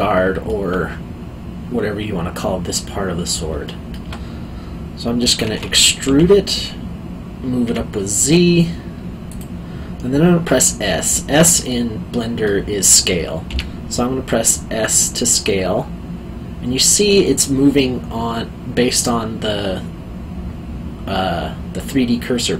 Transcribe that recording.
guard, or whatever you want to call this part of the sword. So I'm just going to extrude it, move it up with Z, and then I'm going to press S. S in Blender is scale. So I'm going to press S to scale, and you see it's moving on based on the 3D cursor